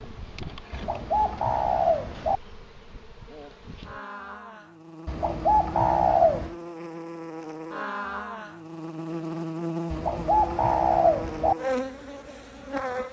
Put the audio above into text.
(no speech)